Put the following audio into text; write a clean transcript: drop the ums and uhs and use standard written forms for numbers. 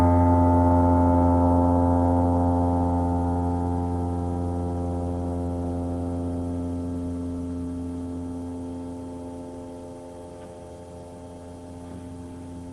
(no speech)